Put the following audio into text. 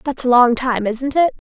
That's a long time, isn't it?